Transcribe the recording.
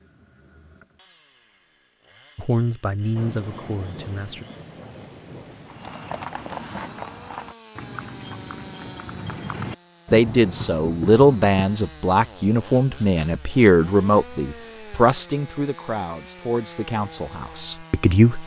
Horns by means of a cord to master. They did so. Little bands of black uniformed men appeared remotely, thrusting through the crowds towards the council house. Wicked youth,